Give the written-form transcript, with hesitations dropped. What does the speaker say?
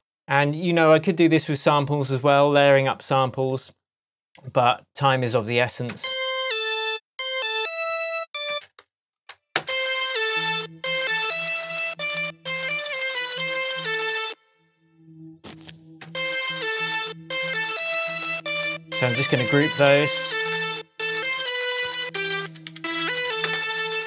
And, you know, I could do this with samples as well, layering up samples, but time is of the essence. So I'm just going to group those.